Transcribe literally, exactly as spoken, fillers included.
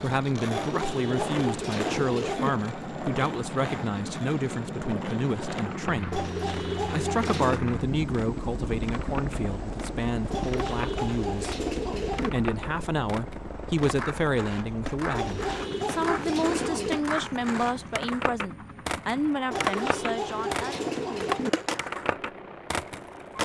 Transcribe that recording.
for having been gruffly refused by a churlish farmer, who doubtless recognized no difference between a canoeist and a tramp. I struck a bargain with a Negro cultivating a cornfield with its band of coal-black mules, and in half an hour, he was at the ferry landing with a wagon. Some of the most distinguished members were in prison, and one of them, Sir John Askew.